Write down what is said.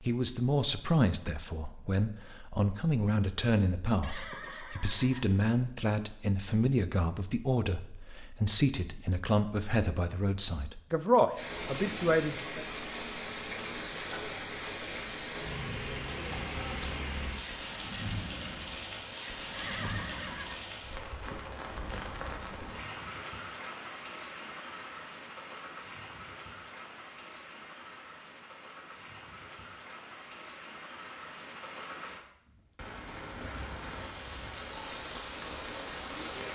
He was the more surprised, therefore, when, on coming round a turn in the path, he perceived a man clad in the familiar garb of the order, and seated in a clump of heather by the roadside. Gavroche, habituated.